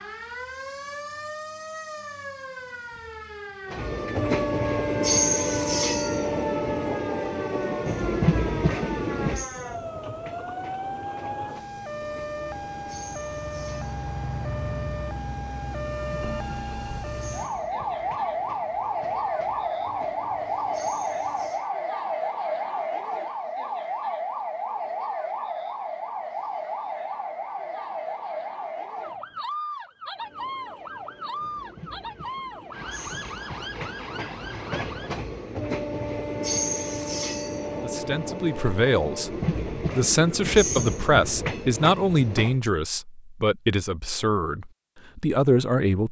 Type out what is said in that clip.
Ostensibly prevails. The censorship of the press is not only dangerous, but it is absurd. The others are able